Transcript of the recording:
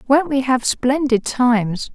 Won't we have splendid times?